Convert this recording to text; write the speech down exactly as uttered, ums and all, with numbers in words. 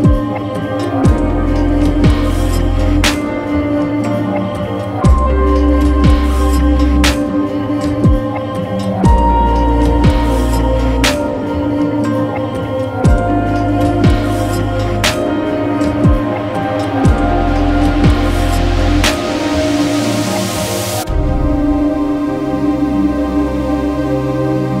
(no speech)